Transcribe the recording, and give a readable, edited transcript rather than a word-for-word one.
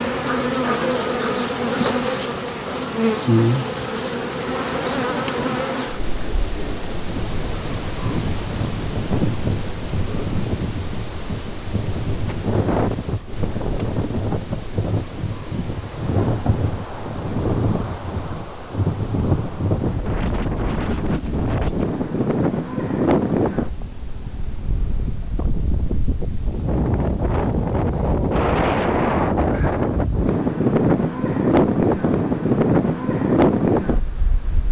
Mhm.